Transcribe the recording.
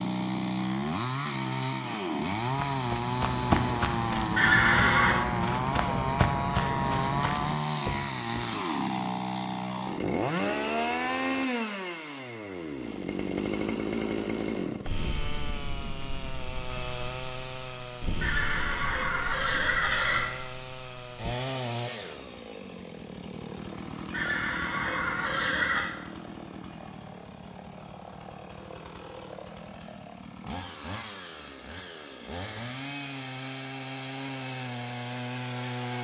(no speech)